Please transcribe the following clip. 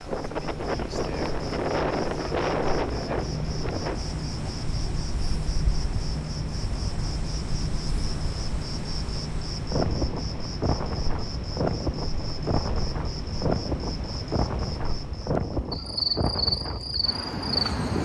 (no speech)